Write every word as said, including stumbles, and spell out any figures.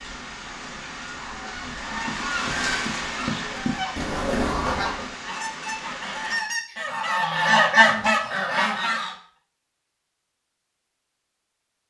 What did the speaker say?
(no speech)